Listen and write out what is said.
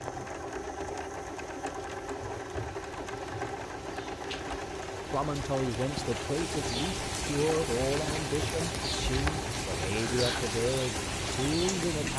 Promontory whence the traitor's leap cured all ambition, she, the lady of the village, tools in a